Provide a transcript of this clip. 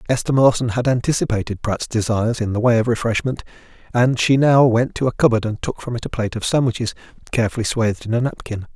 Esther Mawson had anticipated Pratt's desires in the way of refreshment, and she now went to a cupboard and took from it a plate of sandwiches, carefully swathed in a napkin.